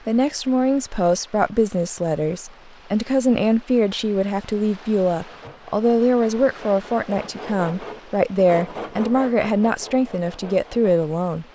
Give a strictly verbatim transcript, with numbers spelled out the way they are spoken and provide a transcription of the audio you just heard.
The next morning's post brought business letters, and Cousin Ann feared she would have to leave Beulah, although there was work for a fortnight to come, right there, and Margaret had not strength enough to get through it alone.